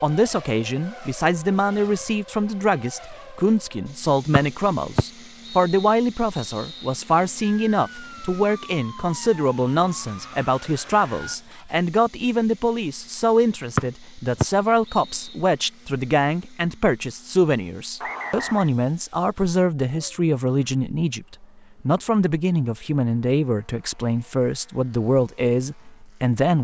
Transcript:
On this occasion, besides the money received from the druggist, Coonskin sold many chromos, for the wily professor was far-seeing enough to work in considerable nonsense about his travels, and got even the police so interested that several cops wedged through the gang and purchased souvenirs. Those monuments are preserved the history of religion in Egypt, not from the beginning of human endeavor to explain first what the world is, and then